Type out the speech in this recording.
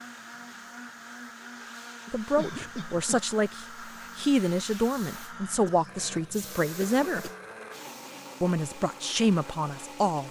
a brooch, or such like heathenish adornment, and so walk the streets as brave as ever. Woman has brought shame upon us all.